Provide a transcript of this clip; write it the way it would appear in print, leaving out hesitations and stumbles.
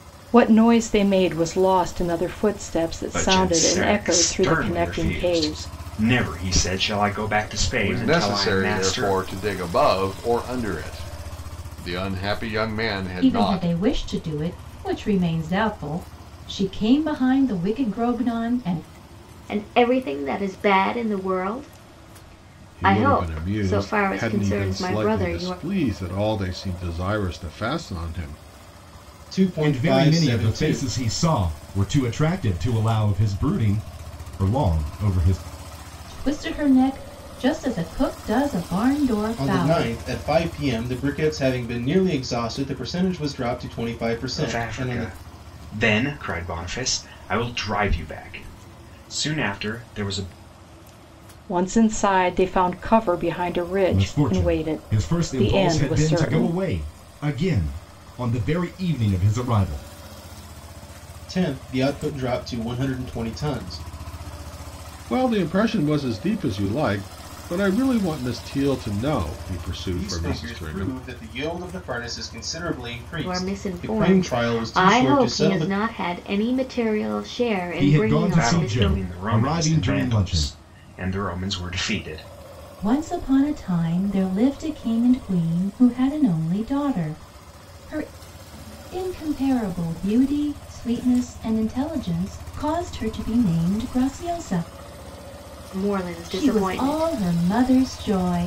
What noise they made was lost in other footsteps that sounded and echoed through the connecting caves. Never, he said, shall I go back to space until I am master. It was necessary, therefore, to dig above or under it. The unhappy young man had Even not. Had they wished to do it, which remains doubtful, she came behind the wicked Grognon and everything that is bad in the world. I hope, so far as concerns my brother, you are displeased at all they seemed desirous to fasten on him. And very many of the faces he saw were too attractive to allow of his brooding for long over his... Twisted her neck just as a cook does a barn door fowl. On the 9th, at 5 p.m., the briquettes having been nearly exhausted, the percentage was dropped to 25%. Of Africa. Then, cried Boniface, I will drive you back. Soon after, there was a... Once inside, they found cover behind a ridge and waited. His first impulse had been to go away, again, on the very evening of his arrival. 10th, the output dropped to 120 tons. Well, the impression was as deep as you like, but I really want Miss Teal to know, he pursued for Mrs. Brigham. Prove that the yield of the furnace is considerably increased. You are misinformed. The crane trial was too short to settle. I hope he has not had any material share in bringing on Mr. arriving during luncheon, and the Romans were defeated. Once upon a time, there lived a king and queen who had an only daughter. Her incomparable beauty, sweetness, and intelligence caused her to be named Graciosa. Moreland's disappointment. She was all her mother's joy.